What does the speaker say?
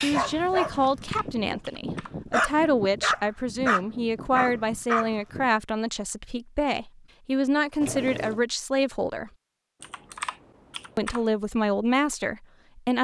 He is generally called Captain Anthony, a title which, I presume, he acquired by sailing a craft on the Chesapeake Bay. He was not considered a rich slaveholder. Went to live with my old master,